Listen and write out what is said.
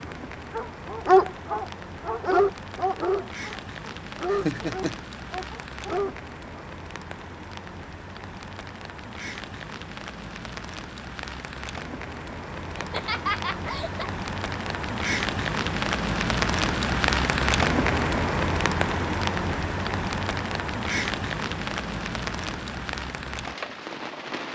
(no speech)